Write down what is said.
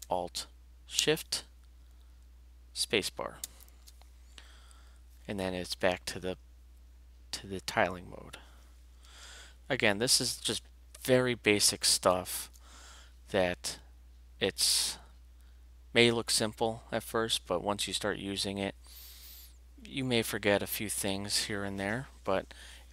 Alt Shift spacebar, and then it's back to the tiling mode. Again, this is just very basic stuff that may look simple at first, but once you start using it, you may forget a few things here and there, but